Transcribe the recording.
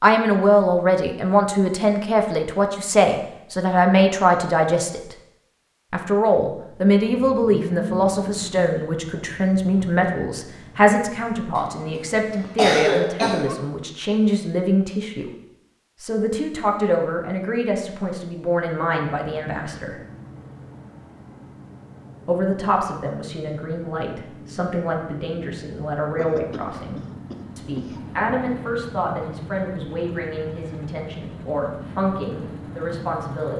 I am in a whirl already and want to attend carefully to what you say, so that I may try to digest it. After all, the medieval belief in the philosopher's stone which could transmute metals has its counterpart in the accepted theory of metabolism which changes living tissue. So the two talked it over and agreed as to points to be borne in mind by the ambassador. Over the tops of them was seen a green light, something like the danger signal at a railway crossing. Adam at first thought that his friend was wavering in his intention, or funking the responsibility.